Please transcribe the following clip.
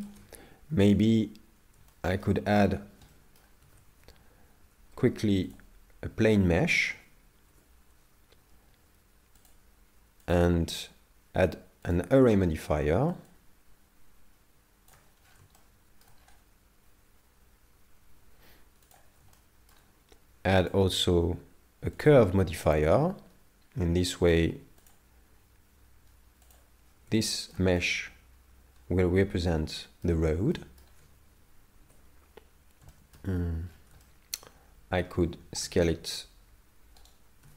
Maybe I could add quickly a plane mesh and add an array modifier. Add also a curve modifier. In this way, this mesh will represent the road. I could scale it